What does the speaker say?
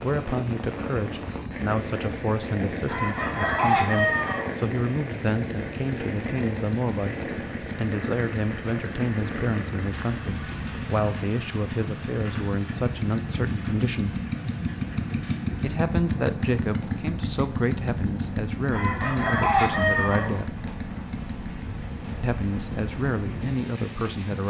Whereupon he took courage, now such a force and assistance was come to him. So he removed thence, and came to the king of the Moabites, and desired him to entertain his parents in his country, while the issue of his affairs were in such an uncertain condition. It happened that Jacob came to so great happiness as rarely any other person had arrived at.